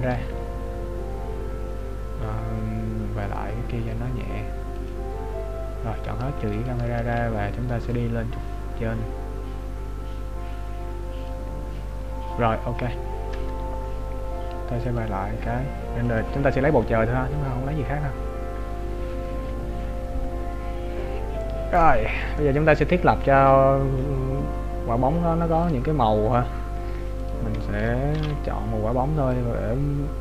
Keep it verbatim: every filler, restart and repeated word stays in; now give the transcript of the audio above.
ra à, và lại cái kia cho nó nhẹ. Rồi chọn hết trừ cái camera ra và chúng ta sẽ đi lên trục trên. Rồi ok, ta sẽ về lại cái render. Chúng ta sẽ lấy bầu trời thôi, chúng ta không lấy gì khác đâu. Rồi bây giờ chúng ta sẽ thiết lập cho quả bóng đó nó có những cái màu ha. Mình sẽ chọn một quả bóng thôi để